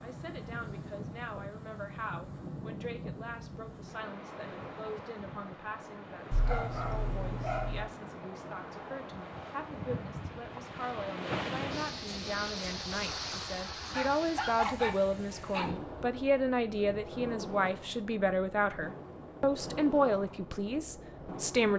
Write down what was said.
I set it down because now I remember how, when Drake at last broke the silence that had closed in upon the passing of that still, small voice, the essence of these thoughts occurred to me. "Have the goodness to let Miss Carlyle know that I am not being down again tonight," he said. He had always bowed to the will of Miss Corny, but he had an idea that he and his wife should be better without her. "Toast and boil, if you please," stammered